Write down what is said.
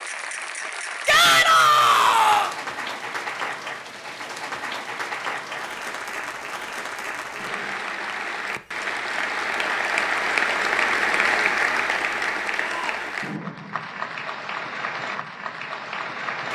Get up!